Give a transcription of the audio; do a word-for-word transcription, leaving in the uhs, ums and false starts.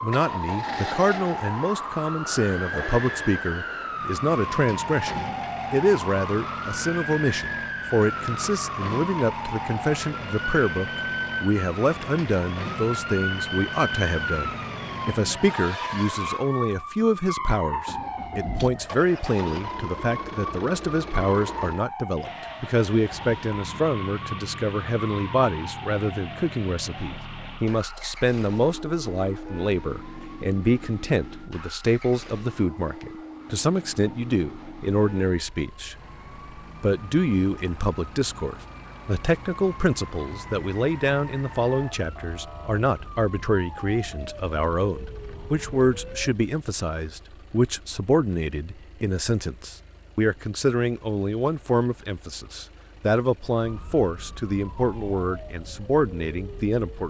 Monotony, the cardinal and most common sin of the public speaker, is not a transgression. It is, rather, a sin of omission, for it consists in living up to the confession of the prayer book, "We have left undone those things we ought to have done." If a speaker uses only a few of his powers, it points very plainly to the fact that the rest of his powers are not developed, because we expect an astronomer to discover heavenly bodies rather than cooking recipes. He must spend the most of his life in labor and be content with the staples of the food market. To some extent you do, in ordinary speech. But do you in public discourse? The technical principles that we lay down in the following chapters are not arbitrary creations of our own. Which words should be emphasized, which subordinated, in a sentence? We are considering only one form of emphasis, that of applying force to the important word and subordinating the unimportant.